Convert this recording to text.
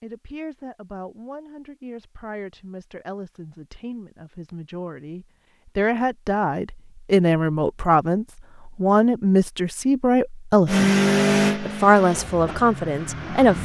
It appears that about 100 years prior to Mr. Ellison's attainment of his majority, there had died, in a remote province, one Mr. Seabright Ellison. But far less full of confidence and of